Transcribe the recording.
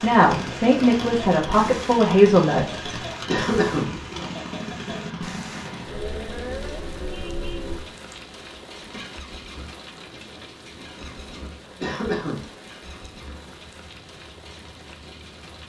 Now, St. Nicholas had a pocket full of hazelnuts.